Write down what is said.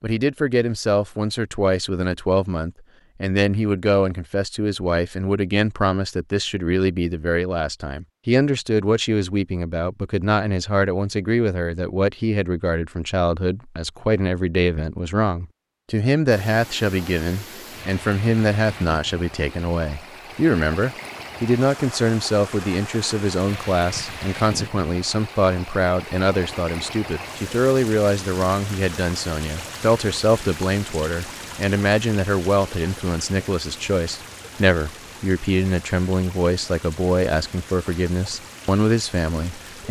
But he did forget himself once or twice within a 12-month, and then he would go and confess to his wife and would again promise that this should really be the very last time. He understood what she was weeping about, but could not in his heart at once agree with her that what he had regarded from childhood as quite an everyday event was wrong. To him that hath shall be given, and from him that hath not shall be taken away. You remember. He did not concern himself with the interests of his own class, and consequently some thought him proud and others thought him stupid. She thoroughly realized the wrong he had done Sonia, felt herself to blame toward her, and imagined that her wealth had influenced Nicholas's choice. Never, he repeated in a trembling voice like a boy asking for forgiveness, one with his family,